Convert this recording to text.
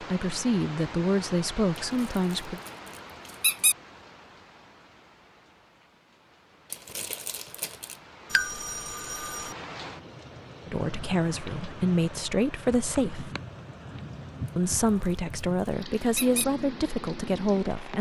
I perceived that the words they spoke sometimes door to Kara's room and made straight for the safe on some pretext or other, because he is rather difficult to get hold of.